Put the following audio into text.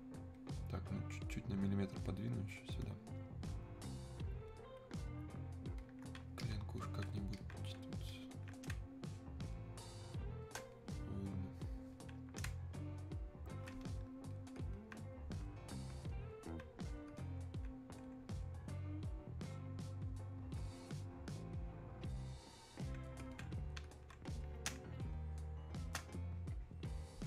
Так, ну чуть-чуть на миллиметр подвину еще сюда. Коленку уж как-нибудь тут.